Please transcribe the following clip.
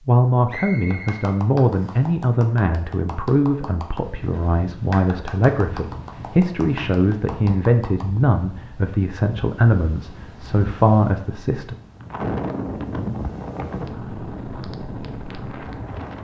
While Marconi has done more than any other man to improve and popularize wireless telegraphy, history shows that he invented none of the essential elements so far as the system.